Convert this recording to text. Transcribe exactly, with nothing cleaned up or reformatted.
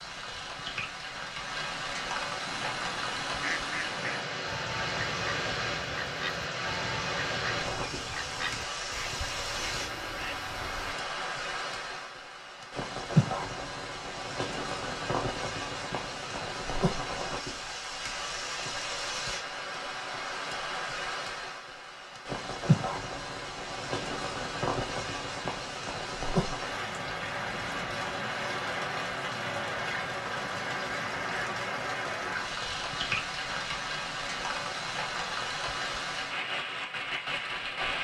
(no speech)